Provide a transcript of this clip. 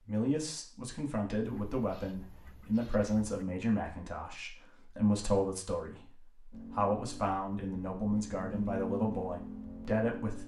Milius was confronted with the weapon in the presence of Major McIntosh and was told the story, how it was found in the nobleman's garden by the little boy, dead with